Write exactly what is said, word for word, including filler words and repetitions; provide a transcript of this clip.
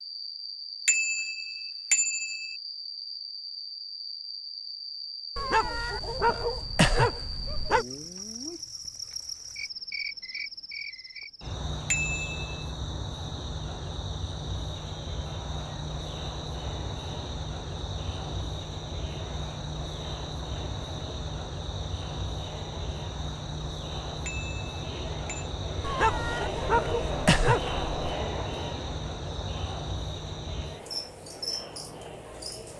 (no speech)